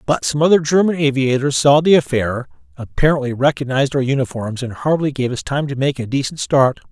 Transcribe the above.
But some other German aviators saw the affair, apparently recognized our uniforms, and hardly gave us time to make a decent start.